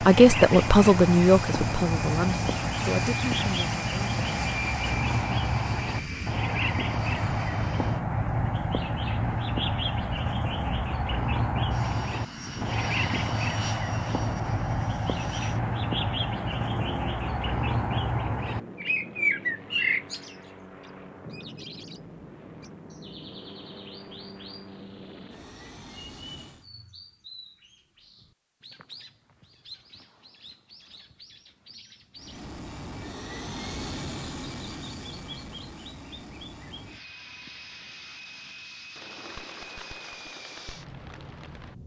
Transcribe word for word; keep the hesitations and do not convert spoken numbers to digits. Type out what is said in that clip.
I guess that what puzzled the New Yorkers would puzzle the Londoners, so I did my fingers in all of those.